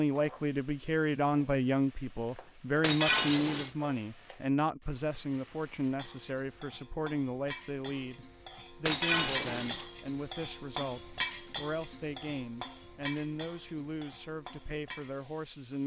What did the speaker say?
likely to be carried on by young people very much in need of money and not possessing the fortune necessary for supporting the life they lead. They gamble then, and with this result, or else they gain, and then those who lose serve to pay for their horses and